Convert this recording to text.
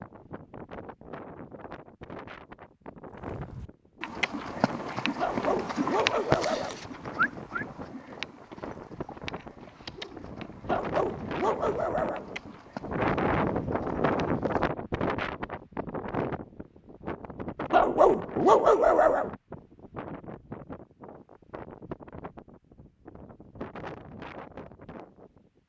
(no speech)